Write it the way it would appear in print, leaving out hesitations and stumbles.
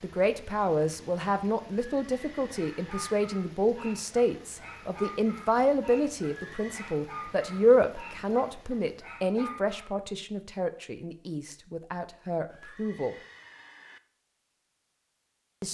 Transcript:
The great powers will have not little difficulty in persuading the Balkan states of the inviolability of the principle that Europe cannot permit any fresh partition of territory in the East without her approval. It is